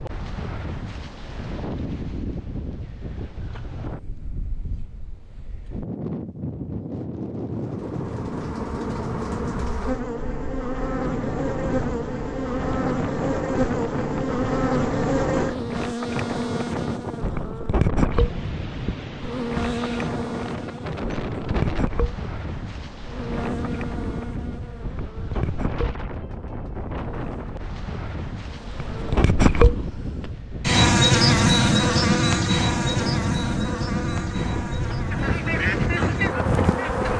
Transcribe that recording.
(no speech)